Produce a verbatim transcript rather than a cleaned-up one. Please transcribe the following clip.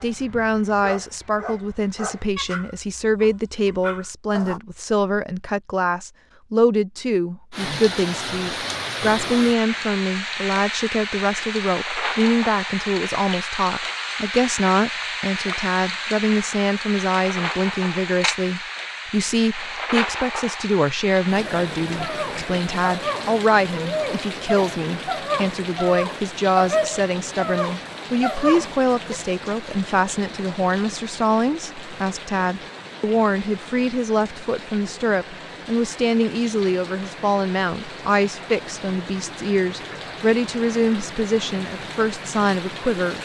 Stacy Brown's eyes sparkled with anticipation as he surveyed the table resplendent with silver and cut glass, loaded, too, with good things to eat. Grasping the end firmly, the lad shook out the rest of the rope, leaning back until it was almost taut. "I guess not," answered Tad, rubbing the sand from his eyes and blinking vigorously. "You see, he expects us to do our share of night guard duty," explained Tad. "I'll ride him, if he kills me," answered the boy, his jaws setting stubbornly. "Will you please coil up the stake rope and fasten it to the horn, Mister Stallings?" asked Tad. The warrant had freed his left foot from the stirrup and was standing easily over his fallen mount, eyes fixed on the beast's ears, ready to resume his position at the first sign of a quiver